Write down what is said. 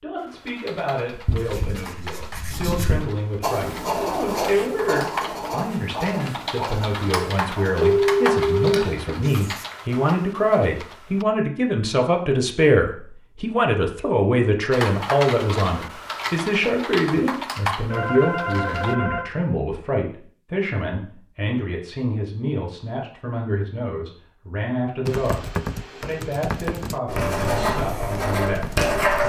Don't speak about it, wailed Pinocchio, still trembling with fright. Oh, terror! I understand, said Pinocchio once wearily. This is no place for me. He wanted to cry. He wanted to give himself up to despair. He wanted to throw away the tray and all that was on it. Is the shark very big? asked Pinocchio, who was beginning to tremble with fright. Fisherman, angry at seeing his meal snatched from under his nose, ran after the dog. But a bad bit of coffee and stuff on the back.